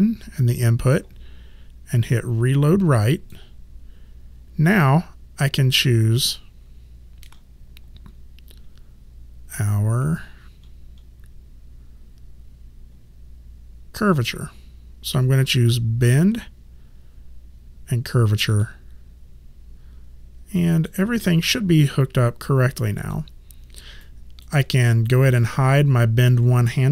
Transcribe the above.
and the input and hit reload write. Now I can choose our curvature. So I'm going to choose bend and curvature. And everything should be hooked up correctly now. I can go ahead and hide my bend one handle.